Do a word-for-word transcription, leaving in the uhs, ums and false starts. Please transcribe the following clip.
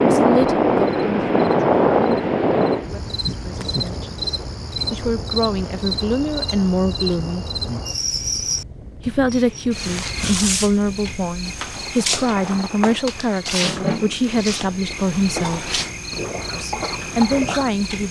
Isolated goblin which were growing ever gloomier and more gloomy. He felt it acutely in his vulnerable point, his pride in the commercial character which he had established for himself, and then trying to be